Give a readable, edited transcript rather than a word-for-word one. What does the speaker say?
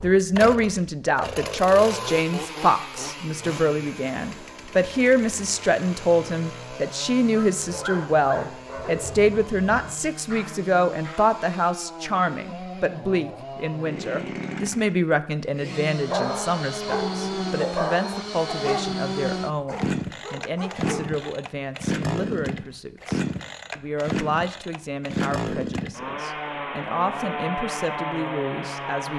There is no reason to doubt that Charles James Fox, Mr. Burley began, but here Mrs. Stretton told him that she knew his sister well, had stayed with her not 6 weeks ago, and thought the house charming, but bleak in winter. This may be reckoned an advantage in some respects, but it prevents the cultivation of their own and any considerable advance in literary pursuits. We are obliged to examine our prejudices, and often imperceptibly lose, as we